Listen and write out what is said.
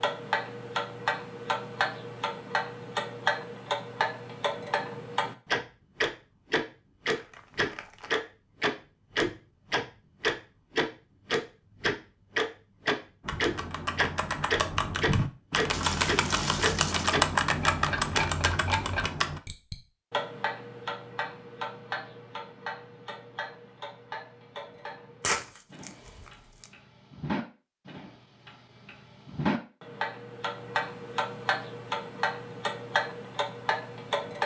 (no speech)